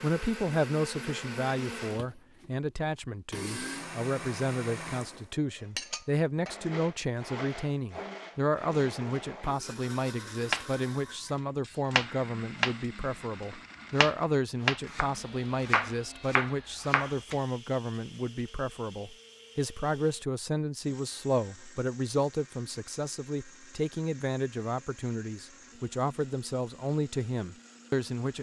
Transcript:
When a people have no sufficient value for and attachment to a representative constitution, they have next to no chance of retaining it. There are others in which it possibly might exist, but in which some other form of government would be preferable. There are others in which it possibly might exist, but in which some other form of government would be preferable. His progress to ascendancy was slow, but it resulted from successively taking advantage of opportunities which offered themselves only to him. Others in which